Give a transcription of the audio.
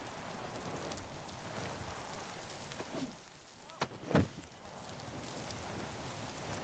(no speech)